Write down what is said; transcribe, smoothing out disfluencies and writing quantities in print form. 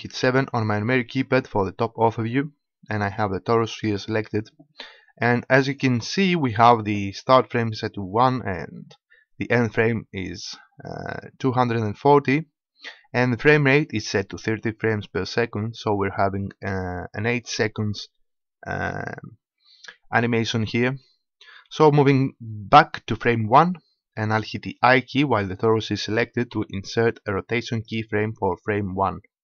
kit 7 on my numeric keypad for the top overview, and I have the torus here selected. And as you can see, we have the start frame set to 1 and the end frame is 240, and the frame rate is set to 30 frames per second, so we're having an 8 seconds animation here. So moving back to frame 1, and I'll hit the I key while the torus is selected to insert a rotation keyframe for frame 1.